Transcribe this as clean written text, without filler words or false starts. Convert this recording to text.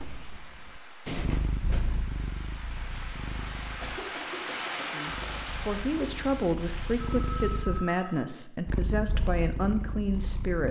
For he was troubled with frequent fits of madness, and possessed by an unclean spirit.